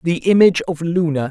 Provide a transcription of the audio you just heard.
The image of Luna